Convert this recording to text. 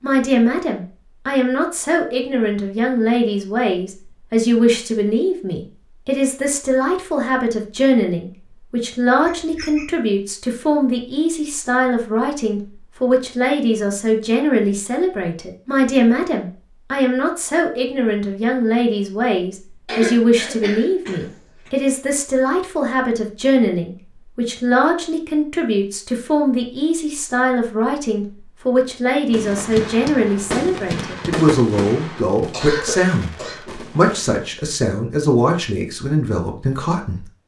My dear madam, I am not so ignorant of young ladies' ways as you wish to believe me. It is this delightful habit of journaling which largely contributes to form the easy style of writing for which ladies are so generally celebrated. My dear madam, I am not so ignorant of young ladies' ways as you wish to believe me. It is this delightful habit of journaling which largely contributes to form the easy style of writing for which ladies are so generally celebrated. It was a low, dull, quick sound, much such a sound as a watch makes when enveloped in cotton.